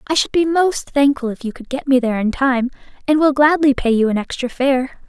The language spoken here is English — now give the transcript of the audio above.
I should be most thankful if you could get me there in time, and will gladly pay you an extra fare.